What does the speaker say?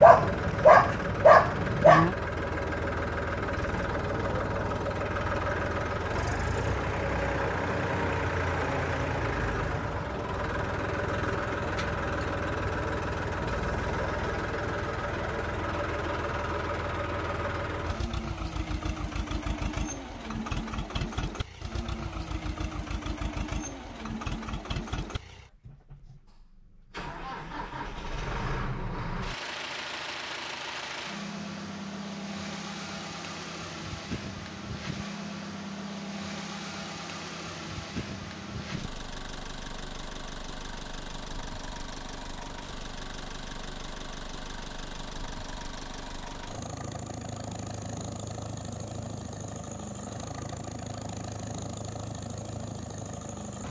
(no speech)